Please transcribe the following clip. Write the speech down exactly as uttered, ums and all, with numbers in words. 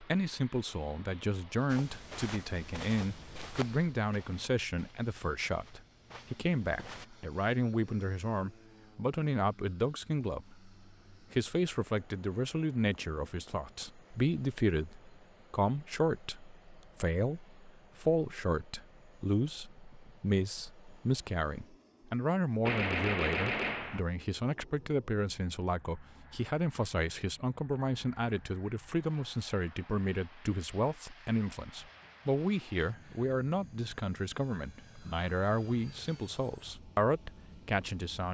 Any simple soul that just yearned to be taken in could bring down a concession at the first shot. He came back, a riding whip under his arm, buttoning up a dogskin glove. His face reflected the resolute nature of his thoughts. Be defeated. Come short. Fail. Fall short. Lose. Miss. Miscarry. And rather more than a year later, during his unexpected appearance in Sulaco, he had emphasized his uncompromising attitude with a freedom of sincerity permitted to his wealth and influence. But we here, we are not this country's government. Neither are we simple souls. Parrot, catching the sound